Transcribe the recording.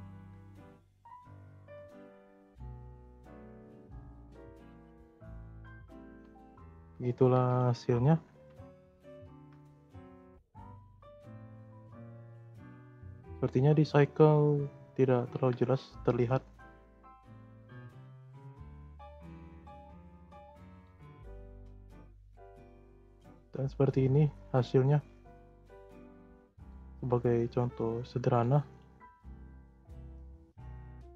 Gitulah hasilnya. Sepertinya di cycle tidak terlalu jelas terlihat. Dan seperti ini hasilnya. Sebagai contoh sederhana.